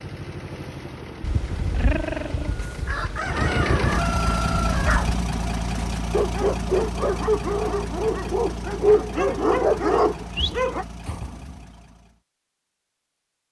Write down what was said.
(no speech)